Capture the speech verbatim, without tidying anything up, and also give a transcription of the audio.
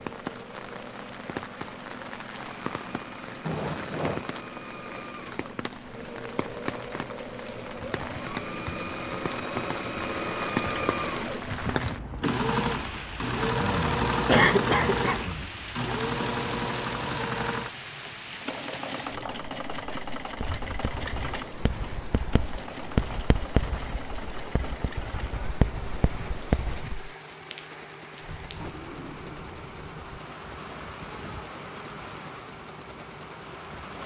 (no speech)